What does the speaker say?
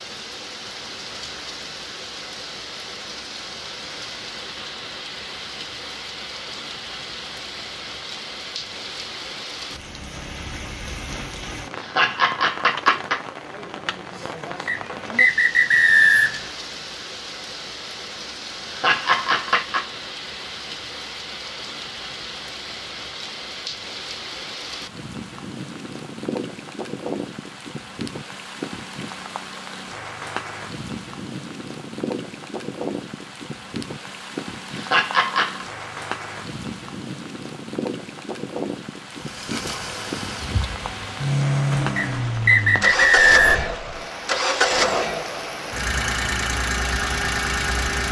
(no speech)